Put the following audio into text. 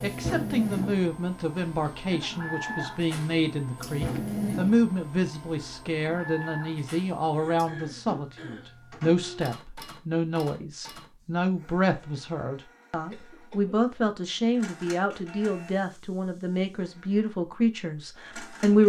Excepting the movement of embarkation which was being made in the creek, a movement visibly scared and uneasy all around the solitude. No step, no noise, no breath was heard. We both felt ashamed to be out to deal death to one of the Maker's beautiful creatures, and we